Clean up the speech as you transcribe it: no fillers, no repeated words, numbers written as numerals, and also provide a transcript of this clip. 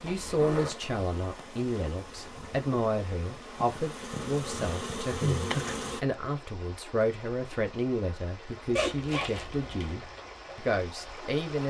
You saw Miss Challoner in Lennox, admired her, offered yourself to her, and afterwards wrote her a threatening letter because she rejected you. Ghost, even